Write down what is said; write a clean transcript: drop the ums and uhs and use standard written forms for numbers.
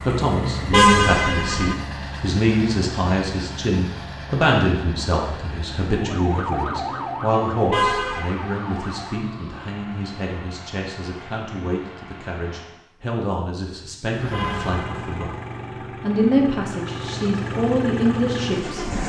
For Thomas, leaning back in his seat, his knees as high as his chin, abandoned himself to his habitual reveries, while the horse, labouring with his feet and hanging his head on his chest as a counterweight to the carriage, held on as if suspended on the flank of the rock. And in their passage seized all the English ships